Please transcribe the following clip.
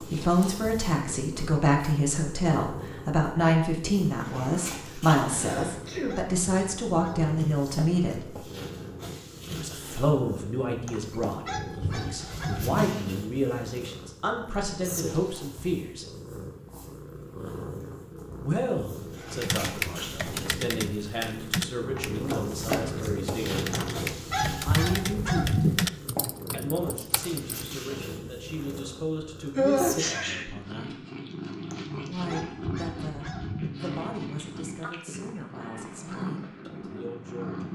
He phones for a taxi to go back to his hotel. About 9:15 that was, Miles says, but decides to walk down the hill to meet it. There's a flow of new ideas abroad, he thinks, widening realizations, unprecedented hopes and fears. Well, said Dr. Marshall, extending his hand to Sir Richmond on the Salisbury station. I need you too. At moments it seemed to Sir Richmond that she was disposed to insist on that. Why, that the body wasn't discovered sooner, Miles explained. The old George